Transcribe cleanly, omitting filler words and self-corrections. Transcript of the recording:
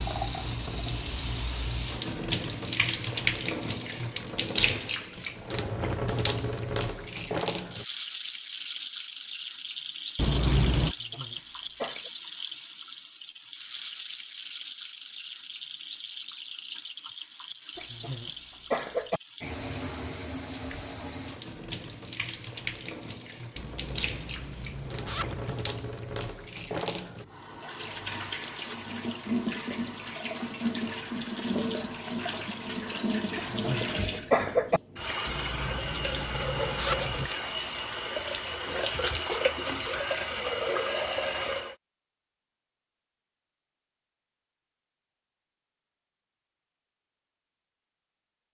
(no speech)